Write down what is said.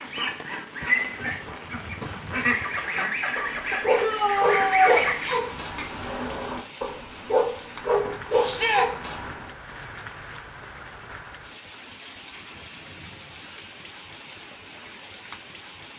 (no speech)